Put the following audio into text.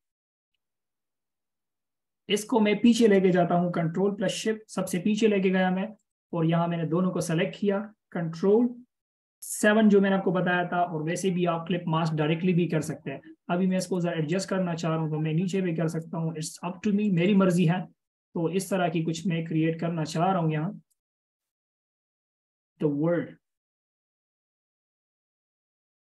इसको मैं पीछे लेके जाता हूँ, कंट्रोल प्लस शिफ्ट, सबसे पीछे लेके गया मैं, और यहाँ मैंने दोनों को सेलेक्ट किया, कंट्रोल 7 जो मैंने आपको बताया था, और वैसे भी आप क्लिप मास्क डायरेक्टली भी कर सकते हैं। अभी मैं इसको जरा एडजस्ट करना चाह रहा हूँ तो मैं नीचे भी कर सकता हूँ, इट्स अप टू मी, मेरी मर्जी है। तो इस तरह की कुछ मैं क्रिएट करना चाह रहा हूँ यहाँ, द वर्ल्ड